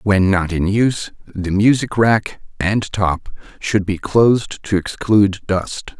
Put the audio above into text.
When not in use, the music rack and top should be closed to exclude dust.